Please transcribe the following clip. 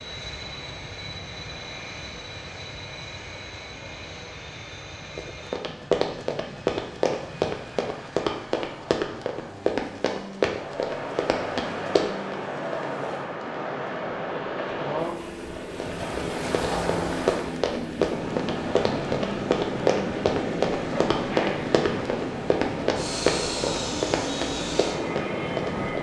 (no speech)